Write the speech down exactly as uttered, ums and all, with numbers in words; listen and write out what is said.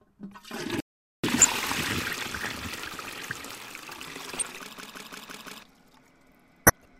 (no speech)